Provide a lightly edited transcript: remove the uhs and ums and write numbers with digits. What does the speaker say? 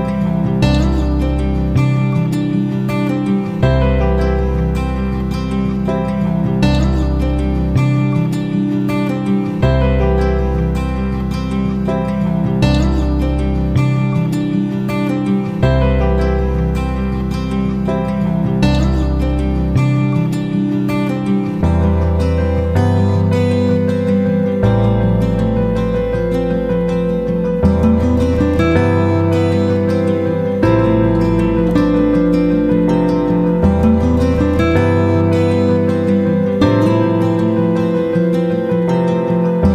(no speech)